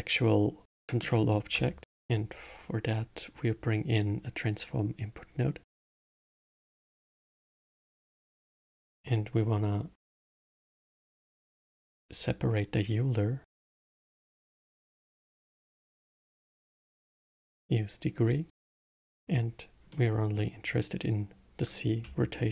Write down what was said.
actual control object, and for that we'll bring in a transform input node. And we want to separate the Euler, use degree, and we're only interested in the C rotation.